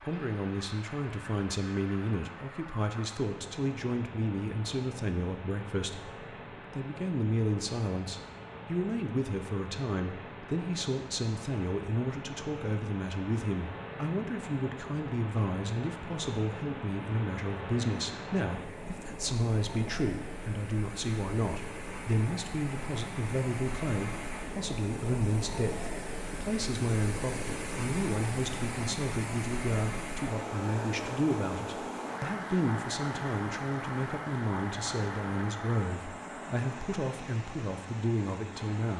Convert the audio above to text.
Pondering on this and trying to find some meaning in it occupied his thoughts till he joined Mimi and Sir Nathaniel at breakfast. They began the meal in silence. He remained with her for a time, then he sought Sir Nathaniel in order to talk over the matter with him. "I wonder if you would kindly advise and if possible help me in a matter of business. Now, if that surmise be true, and I do not see why not, there must be a deposit of valuable clay, possibly of immense depth. The place is my own property, and anyone has to be consulted with regard to what I may wish to do about it. I have been for some time trying to make up my mind to sell Diana's Grove. I have put off the doing of it till now,